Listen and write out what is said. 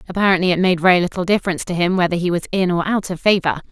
Apparently it made very little difference to him whether he was in or out of favour.